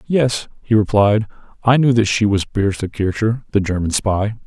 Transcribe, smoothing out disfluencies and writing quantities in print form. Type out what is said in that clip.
"Yes," he replied. "I knew that she was Berichta Kircher, the German spy."